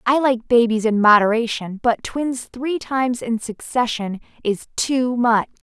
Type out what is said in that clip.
I like babies in moderation, but twins 3 times in succession is too much.